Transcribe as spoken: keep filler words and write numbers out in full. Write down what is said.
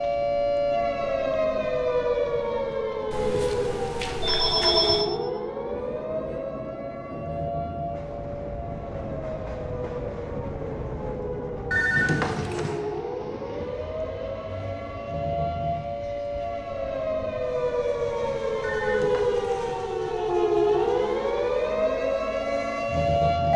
(no speech)